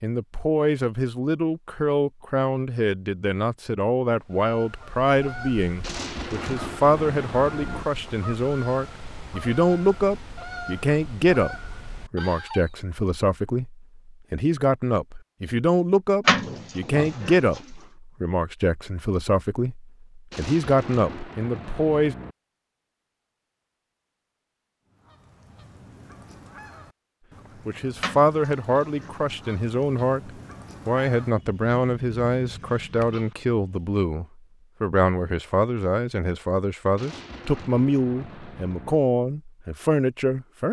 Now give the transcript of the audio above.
In the poise of his little curl-crowned head did there not sit all that wild pride of being which his father had hardly crushed in his own heart? "If you don't look up, you can't get up," remarks Jackson philosophically. And he's gotten up. "If you don't look up, you can't get up," remarks Jackson philosophically. And he's gotten up in the poise. Which his father had hardly crushed in his own heart. Why had not the brown of his eyes crushed out and killed the blue? For brown were his father's eyes, and his father's fathers. Took my mule, and my corn, and furniture.